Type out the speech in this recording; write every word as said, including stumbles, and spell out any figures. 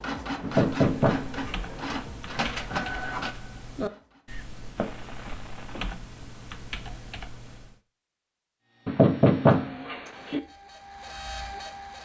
(no speech)